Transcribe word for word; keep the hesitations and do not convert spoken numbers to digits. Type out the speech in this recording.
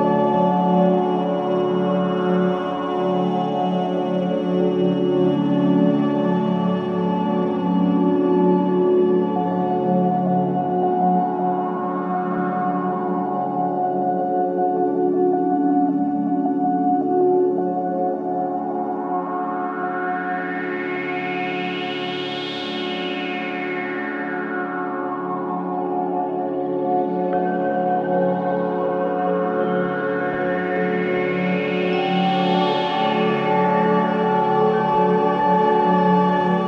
(no speech)